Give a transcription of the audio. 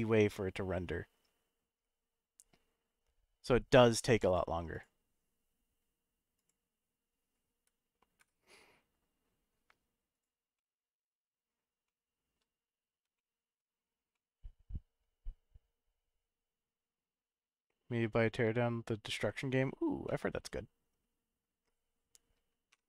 way for it to render. So it does take a lot longer. Maybe buy a teardown the destruction game. Ooh, I've heard that's good.